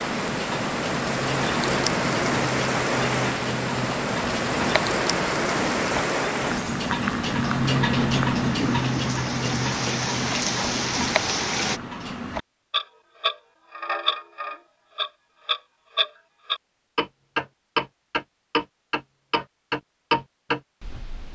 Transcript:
(no speech)